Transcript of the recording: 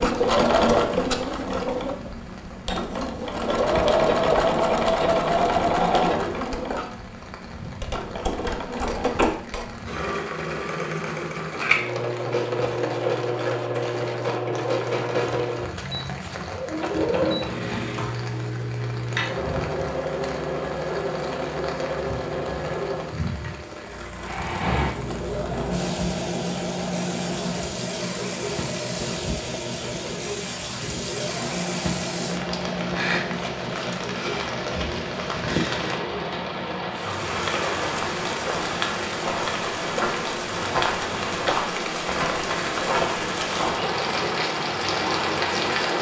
(no speech)